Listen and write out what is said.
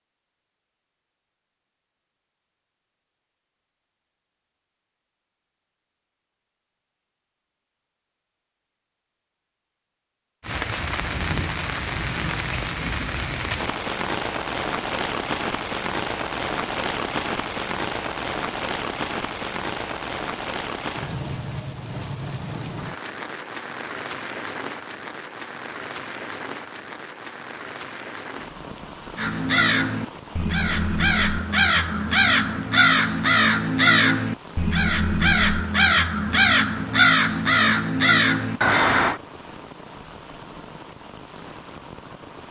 (no speech)